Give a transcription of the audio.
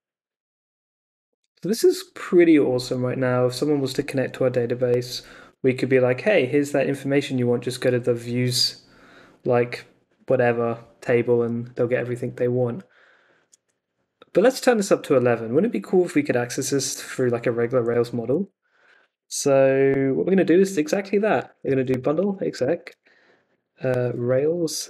So this is pretty awesome right now. If someone was to connect to our database, we could be like, hey, here's that information you want. Just go to the views, like whatever table, and they'll get everything they want. But let's turn this up to 11. Wouldn't it be cool if we could access this through like a regular Rails model? So what we're going to do is exactly that. We're going to do bundle exec Rails